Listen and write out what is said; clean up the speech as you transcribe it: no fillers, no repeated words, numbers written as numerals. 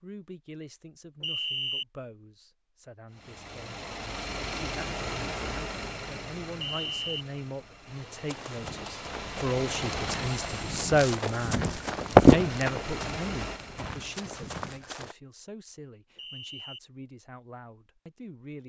"Ruby Gillis thinks of nothing but beaux," said Anne Biscay. "She when anyone writes her name up in a take notice, for all she pretends to be so mad. Jane never puts any, because she says it makes her feel so silly when she had to read it out loud. I do really